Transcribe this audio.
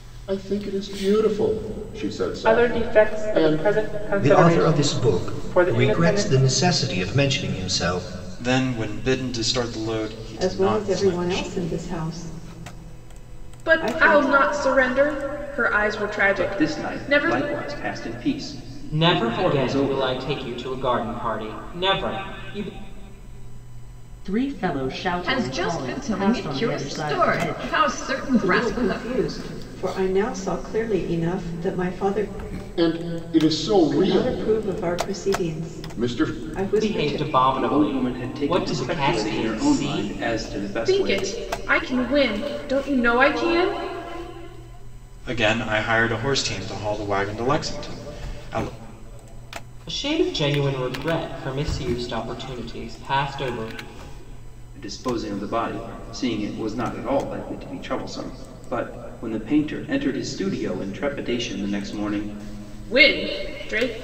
I think it is beautiful, she said softly. Other defects of the present consideration. The author of this book regrets the necessity of mentioning himself. Then, when bidden to start the load, he did not flinch. As well as everyone else in this house. But I'll not surrender. Her eyes were tragic. But this night, likewise passed in peace. Never again will I take you to a garden party. Never. Three fellows shouted has just been telling me a curious story of how certain rascal confused, for I now saw clearly enough that my father and it is so real. Could not approve of our proceedings. Mr. I behaved abominably. The woman had taken what does the past in her own mind as to the best way. Think it. I can win. Don't you know I can? Again, I hired a horse team to haul the wagon to Lexington. A shade of genuine regret for misused opportunities passed over. Disposing of the body, seeing it was not at all likely to be troublesome. But when the painter entered his studio in trepidation the next morning, Win! Drake